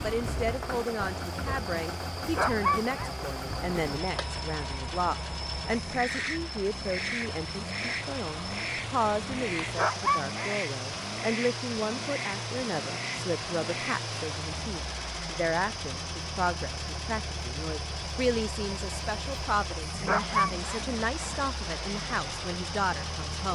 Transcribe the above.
But instead of holding on to the cab rank, he turned the next corner, and then the next, rounding the block. And presently he approaching the entrance to the salon, paused in the recess of the dark doorway, and lifting one foot after another, slipped rubber caps over his feet. Thereafter, his progress was practically noiseless. Really seems a special providence not having such a nice stock of it in the house when his daughter comes home.